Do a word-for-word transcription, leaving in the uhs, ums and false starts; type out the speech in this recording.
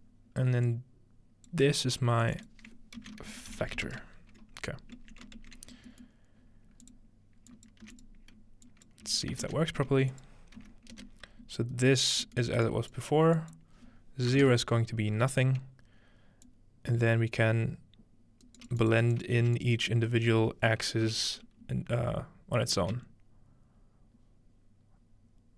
And then this is my vector. Okay. Let's see if that works properly. So this is as it was before. Zero is going to be nothing. And then we can blend in each individual axis and, uh, on its own.